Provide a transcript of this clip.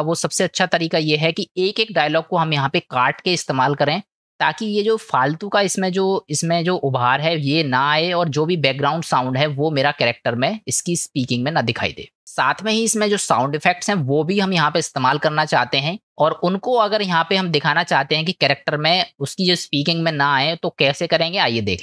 वो सबसे अच्छा तरीका ये है कि एक-एक डायलॉग को हम यहाँ पे काट के इस्तेमाल करें, ताकि ये जो फालतू का इसमें जो उभार है ये ना आए और जो भी बैकग्राउंड साउंड है वो मेरा कैरेक्टर में इसकी स्पीकिंग में ना दिखाई दे। साथ में ही इसमें जो साउंड इफेक्ट्स हैं वो भी हम यहाँ पे इस्तेमाल करना चाहते हैं, और उनको अगर यहाँ पे हम दिखाना चाहते हैं कि कैरेक्टर में उसकी जो स्पीकिंग में ना आए तो कैसे करेंगे आइए देख।